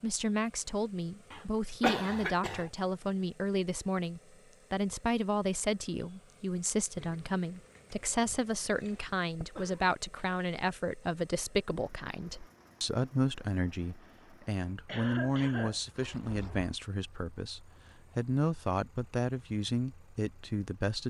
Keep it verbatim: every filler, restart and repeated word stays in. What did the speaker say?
Mister Max told me, both he and the doctor telephoned me early this morning, that in spite of all they said to you, you insisted on coming. Success of a certain kind was about to crown an effort of a despicable kind. His utmost energy, and, when the morning was sufficiently advanced for his purpose, had no thought but that of using it to the best